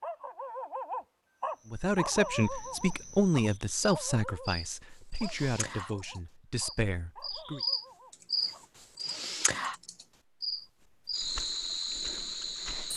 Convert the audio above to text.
without exception, speak only of the self-sacrifice, patriotic devotion, despair, grief.